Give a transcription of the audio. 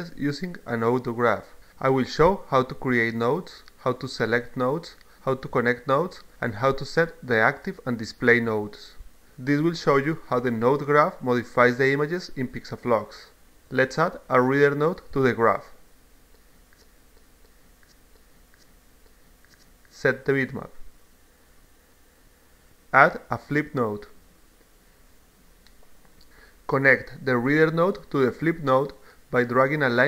using a node graph. I will show how to create nodes, how to select nodes, how to connect nodes, and how to set the active and display nodes. This will show you how the node graph modifies the images in Pixaflux. Let's add a reader node to the graph. Set the bitmap. Add a flip node. Connect the reader node to the flip node by dragging a line